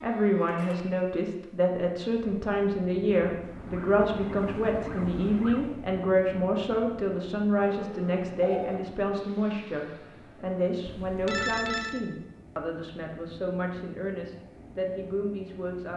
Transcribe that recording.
Everyone has noticed that at certain times in the year, the grass becomes wet in the evening and grows more so till the sun rises the next day and dispels the moisture, and this when no cloud is seen. Father De Smet was so much in earnest that he boomed these words out.